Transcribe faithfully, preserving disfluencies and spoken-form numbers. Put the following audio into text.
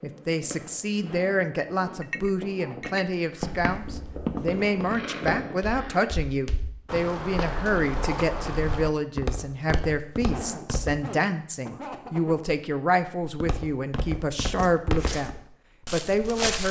If they succeed there and get lots of booty and plenty of scalps, they may march back without touching you. They will be in a hurry to get to their villages and have their feasts and dancing. You will take your rifles with you and keep a sharp lookout. But they will have heard